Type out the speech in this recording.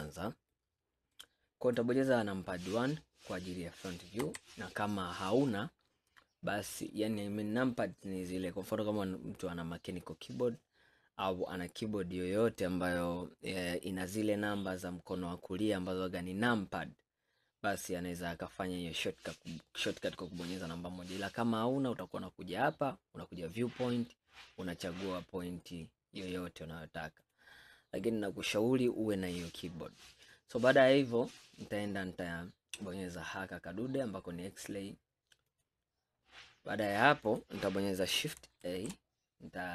kwanza. Kwa nitabonyeza numpad 1 kwa ajili ya front view, na kama hauna basi yani numpad ni zile kwa mfano kama mtu ana mechanical keyboard au ana keyboard yoyote ambayo ina zile namba za mkono wa kulia ambazo ni numpad, basi anaweza akafanya hiyo shortcut kwa kubonyeza namba 1. Ila kama hauna utakuwa unakuja hapa, unakuja viewpoint, unachagua point yoyote unayotaka. Lakini nakushauri uwe na hiyo keyboard. So baada ya hivyo nitabonyeza haka kadude ambako ni X-ray. Baada ya hapo nitabonyeza shift A,